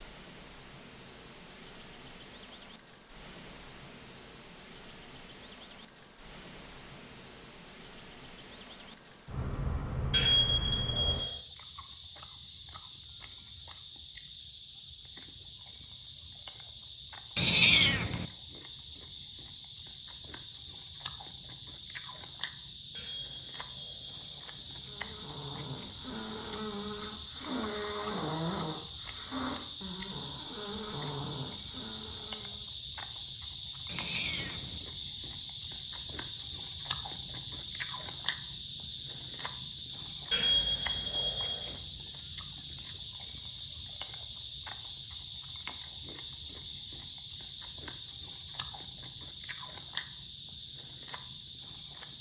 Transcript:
(no speech)